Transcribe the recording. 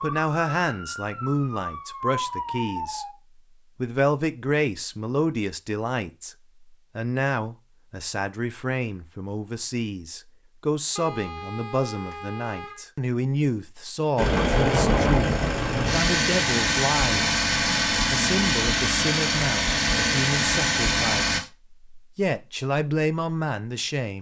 But now her hands like moonlight brush the keys With velvet grace, melodious delight ; And now a sad refrain from over seas Goes sobbing on the bosom of the night. Who in youth saw but this truth, that the devil's lies, A symbol of the sin of man, a human sacrifice. Yet shall I blame on man the shame